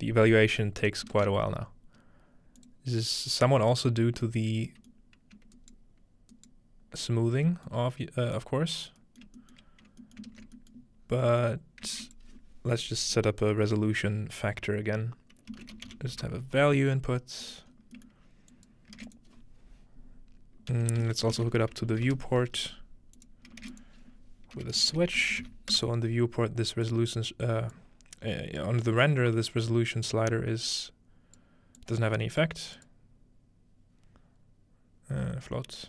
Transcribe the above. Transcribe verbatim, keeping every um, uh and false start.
the evaluation takes quite a while now. Is this somewhat also due to the smoothing of, uh, of course? But let's just set up a resolution factor again. Just have a value input. Mm, let's also hook it up to the viewport with a switch. So on the viewport, this resolution, uh, uh, on the render, this resolution slider is doesn't have any effect. Uh, float.